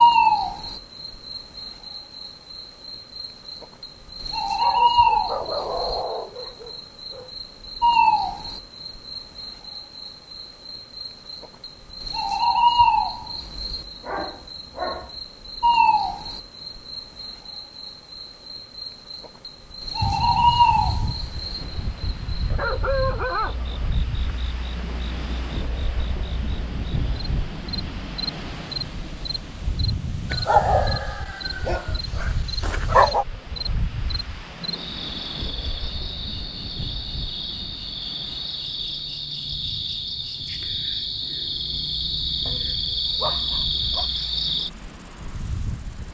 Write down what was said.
(no speech)